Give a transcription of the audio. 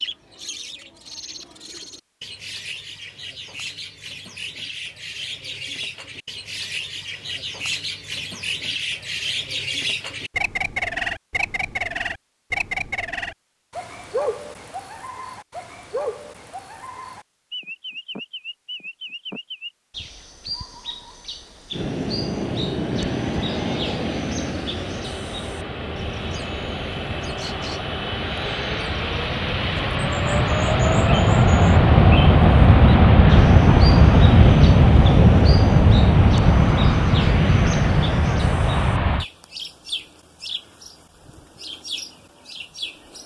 (no speech)